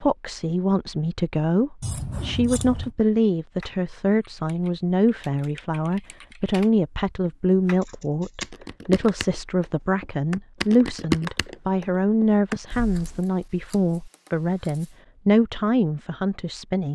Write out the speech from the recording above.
Foxy wants me to go." She would not have believed that her third sign was no fairy flower, but only a petal of blue milkwort, little sister of the bracken, loosened by her own nervous hands the night before. For Reddin, no time for hunter's spinning.